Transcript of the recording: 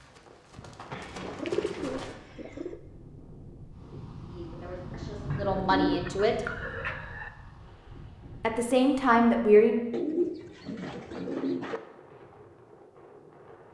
Little money into it. At the same time that weary